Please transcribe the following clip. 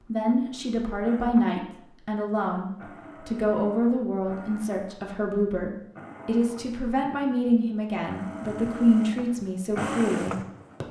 Then she departed by night, and alone, to go over the world in search of her bluebird. It is to prevent my meeting him again that the queen treats me so cruelly.